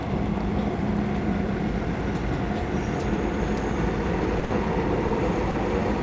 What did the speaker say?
(no speech)